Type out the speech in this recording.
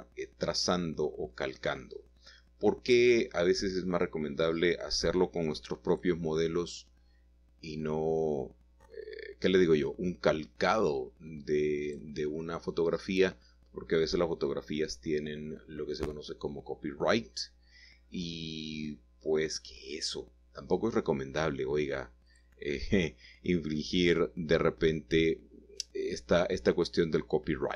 trazando o calcando. ¿Por qué a veces es más recomendable hacerlo con nuestros propios modelos y no, ¿qué le digo yo? Un calcado de una fotografía? Porque a veces las fotografías tienen lo que se conoce como copyright y pues que eso tampoco es recomendable, oiga, infringir de repente esta cuestión del copyright.